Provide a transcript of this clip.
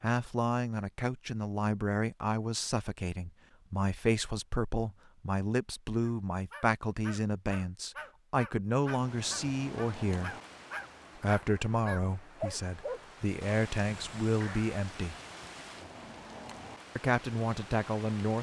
Half lying on a couch in the library, I was suffocating. My face was purple, my lips blue, my faculties in abeyance. I could no longer see or hear. "After tomorrow," he said, "the air tanks will be empty." Our captain wanted to tackle the